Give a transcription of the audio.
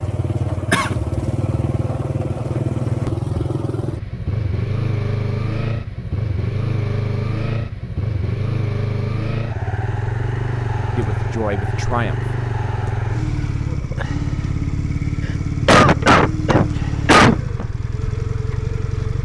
With joy, with triumph.